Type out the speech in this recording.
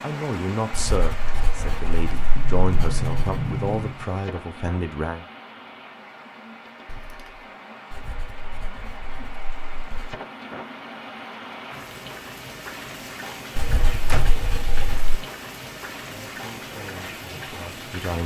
"I know you not, sir," said the lady, drawing herself up with all the pride of offended rank. "Did I